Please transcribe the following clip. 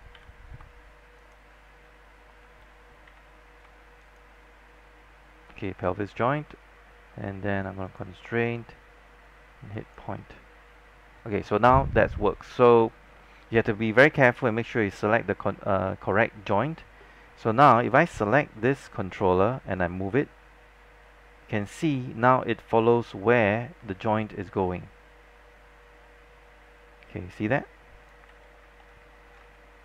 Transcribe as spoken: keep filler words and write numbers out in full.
Okay, pelvis joint, and then I'm going to constraint and hit point. Okay, so now that's works. So you have to be very careful and make sure you select the con uh, correct joint. So now if I select this controller and I move it, you can see now it follows where the joint is going. Okay, see that?